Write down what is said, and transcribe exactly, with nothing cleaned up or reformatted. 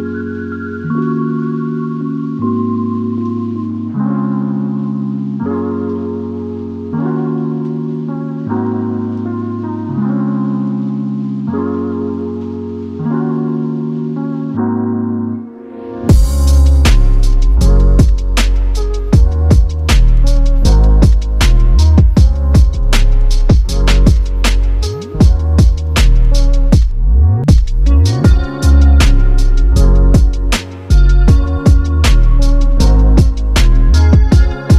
(no speech)